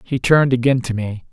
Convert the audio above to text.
He turned again to me.